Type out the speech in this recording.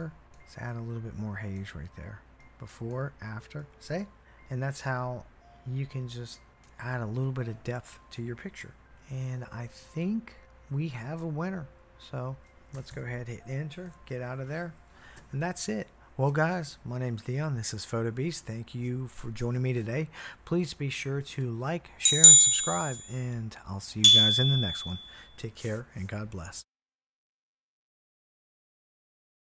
Let's add a little bit more haze right there. Before, after, see? And that's how you can just add a little bit of depth to your picture. And I think we have a winner. So let's go ahead, hit enter, get out of there. And that's it. Well guys, my name's Dion, this is PhotoBeast. Thank you for joining me today. Please be sure to like, share, and subscribe, and I'll see you guys in the next one. Take care and God bless.